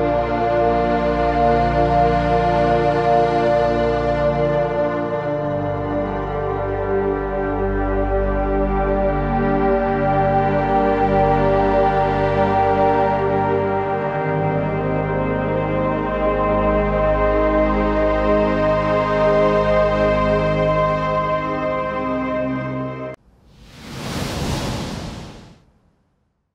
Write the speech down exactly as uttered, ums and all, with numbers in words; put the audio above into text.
(no speech)